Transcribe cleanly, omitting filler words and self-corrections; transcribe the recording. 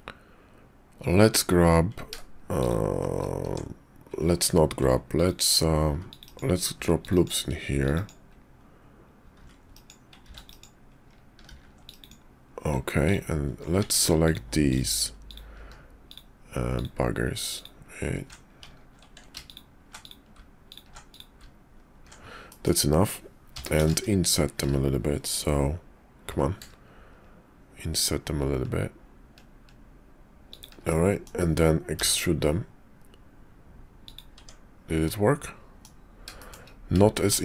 let's grab, let's not grab, let's drop loops in here. Okay, and let's select these buggers. Okay. That's enough, and inset them a little bit. So come on, inset them a little bit. All right, and then extrude them. Did it work? Not as